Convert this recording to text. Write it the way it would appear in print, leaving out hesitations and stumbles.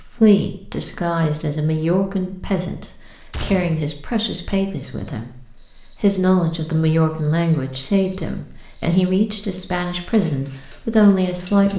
Flea, disguised as a Majorcan peasant, carrying his precious papers with him. His knowledge of the Majorcan language saved him, and he reached a Spanish prison with only a slight